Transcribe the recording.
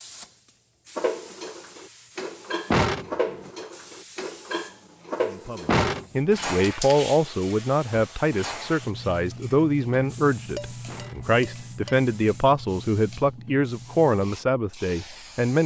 In this way Paul also would not have Titus circumcised, though these men urged it. And Christ defended the apostles who had plucked ears of corn on the Sabbath day, and